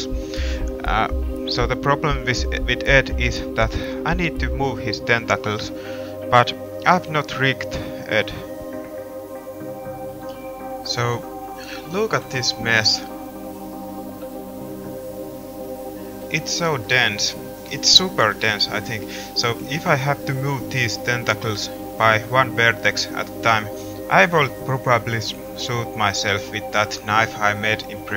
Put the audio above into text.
So the problem with Ed is that I need to move his tentacles, but I've not rigged Ed. So look at this mess. It's so dense. It's super dense, I think. So if I have to move these tentacles by one vertex at a time, I will probably shoot myself with that knife I made in